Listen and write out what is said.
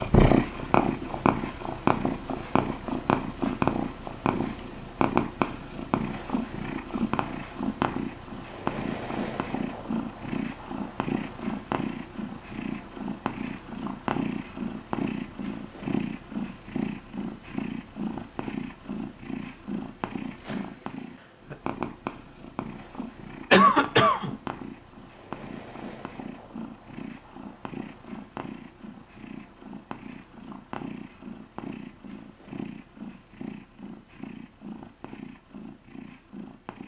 (no speech)